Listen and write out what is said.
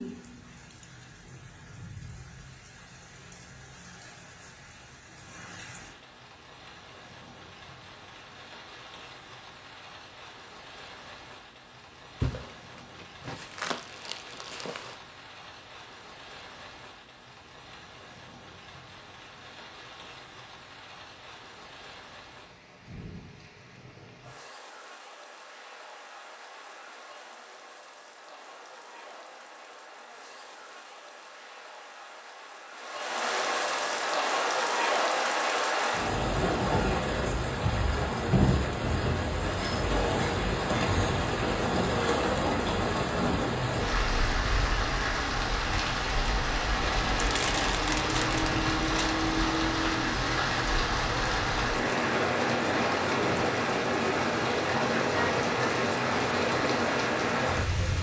(no speech)